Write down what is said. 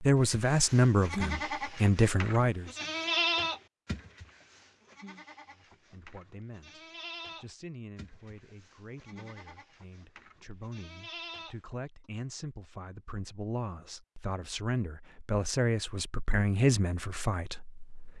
There was a vast number of them, and different riders, and what they meant. Justinian employed a great lawyer named Tribonian to collect and simplify the principal laws. Thought of surrender, Belisarius was preparing his men for fight.